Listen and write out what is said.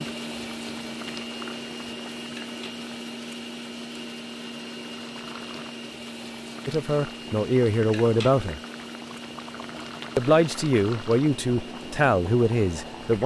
Bit of her, no ear hear a word about her. Obliged to you, were you to tell who it is.